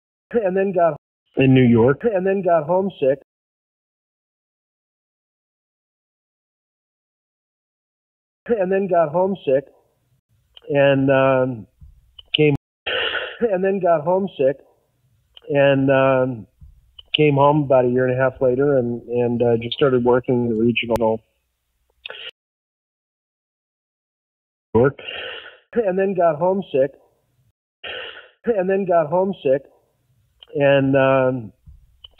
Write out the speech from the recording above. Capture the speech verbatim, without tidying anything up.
and then got in New York, and then got homesick. And then got homesick, and um, came, and then got homesick, and um, came home about a year and a half later, and and uh, just started working in the regional work, and then got homesick, and then got homesick, and um,